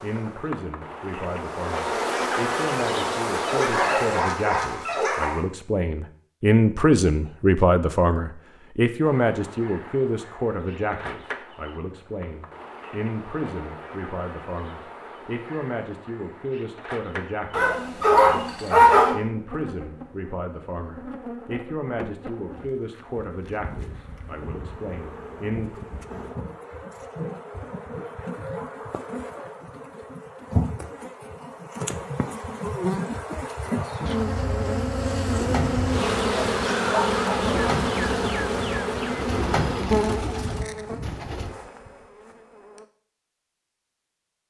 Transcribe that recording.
In prison, we find the following. Equal Majesty reported to the Jackals. I will explain. In prison, replied the farmer. If your Majesty will clear this court of the Jackals, I will explain. In prison, replied the farmer. If your Majesty will clear this court of the Jackals, I will explain. In prison, replied the farmer. If your Majesty will clear this court of the Jackals, I will explain. In